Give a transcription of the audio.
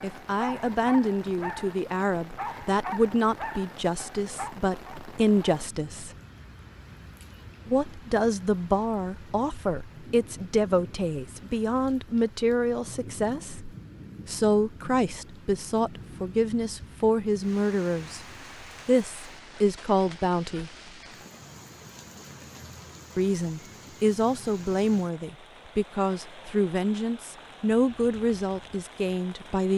If I abandoned you to the Arab, that would not be justice, but injustice. What does the bar offer its devotees beyond material success? So Christ besought forgiveness for his murderers. This is called bounty. Reason is also blameworthy, because through vengeance no good result is gained by the